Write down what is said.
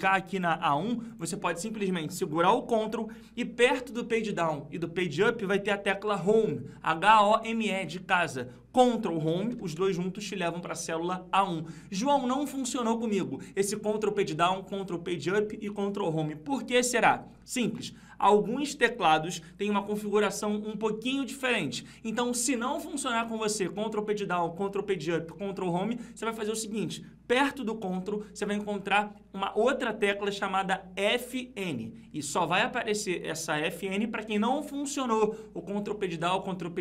cá aqui na A1, você pode simplesmente segurar o Ctrl e perto do Page Down e do Page Up vai ter a tecla Home, H-O-M-E, de casa. Ctrl Home, os dois juntos te levam para a célula A1. João, não funcionou comigo esse Ctrl Page Down, Ctrl Page Up e Ctrl Home. Por que será? Simples. Alguns teclados têm uma configuração um pouquinho diferente. Então, se não funcionar com você, Ctrl Page Down, Ctrl Page Up, Ctrl Home, você vai fazer o seguinte, perto do Ctrl, você vai encontrar uma outra tecla chamada FN. E só vai aparecer essa FN para quem não funcionou o Ctrl Page Down, Ctrl Page